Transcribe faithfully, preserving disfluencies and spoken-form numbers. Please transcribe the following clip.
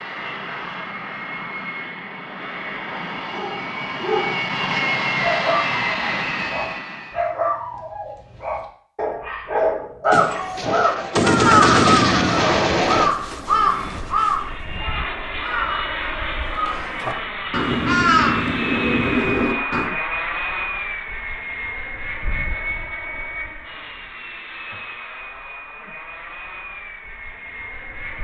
(no speech)